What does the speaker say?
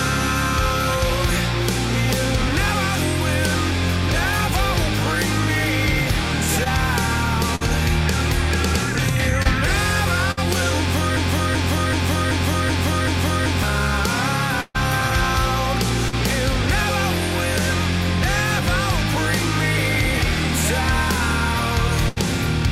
(no speech)